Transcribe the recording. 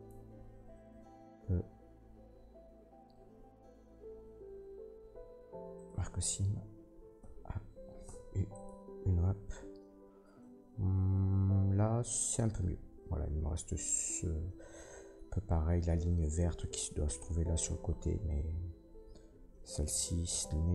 Marcosim a une wrap. Là c'est un peu mieux. Voilà, il me reste ce peu pareil, la ligne verte qui doit se trouver là sur le côté, mais celle-ci